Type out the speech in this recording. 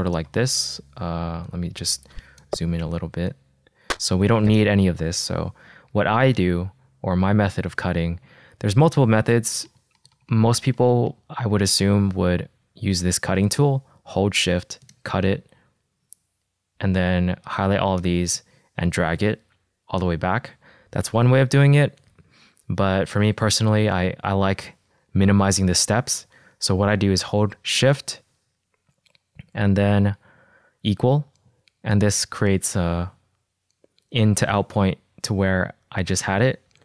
sort of like this. Let me just zoom in a little bit. So we don't need any of this. So what I do, or my method of cutting, there's multiple methods. Most people, I would assume, would use this cutting tool, hold shift, cut it, and then highlight all of these and drag it all the way back. That's one way of doing it. But for me personally, I like minimizing the steps. So what I do is hold shift and then equal. And this creates a in to out point to where I just had it.